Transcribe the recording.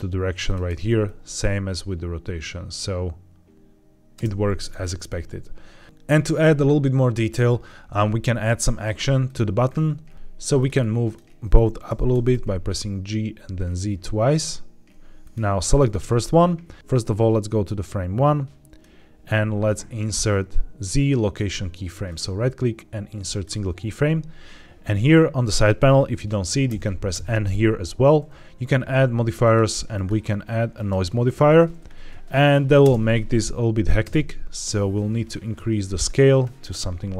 the direction right here, same as with the rotation. So it works as expected. And to add a little bit more detail, we can add some action to the button. So we can move both up a little bit by pressing G and then Z twice. Now select the first one. First of all, let's go to the frame 1 and let's insert Z location keyframe. So right click and insert single keyframe. And here on the side panel, if you don't see it, you can press N here as well. You can add modifiers, and we can add a noise modifier, and that will make this a little bit hectic. So we'll need to increase the scale to something